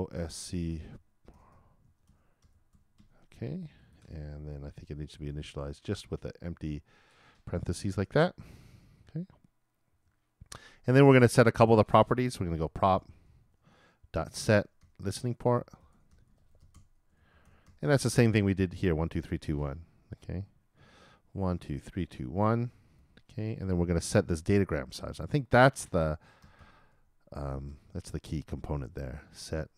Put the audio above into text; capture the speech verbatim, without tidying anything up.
S C. Okay, and then I think it needs to be initialized just with an empty parentheses like that. Okay, and then we're going to set a couple of the properties. We're going to go prop dot set listening port, and that's the same thing we did here. One, two, three, two, one. Okay, one, two, three, two, one. Okay, and then we're going to set this datagram size. I think that's the um, that's the key component there. Set